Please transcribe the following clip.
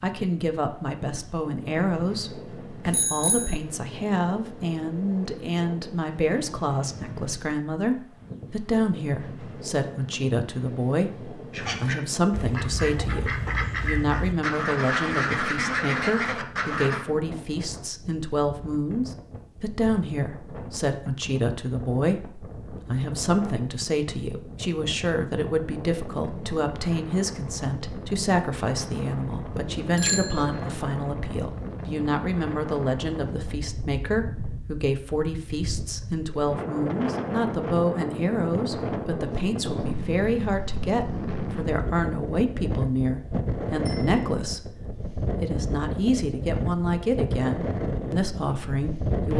I can give up my best bow and arrows and all the paints I have and my bear's claws necklace, grandmother. Sit down here, said Machida to the boy. I have something to say to you. Do you not remember the legend of the feast maker who gave 40 feasts in 12 moons? Sit down here, said Machida to the boy. I have something to say to you. She was sure that it would be difficult to obtain his consent to sacrifice the animal, but she ventured upon a final appeal. Do you not remember the legend of the feast maker who gave 40 feasts in 12 moons? Not the bow and arrows, but the paints will be very hard to get, for there are no white people near. And the necklace, it is not easy to get one like it again. In this offering, you will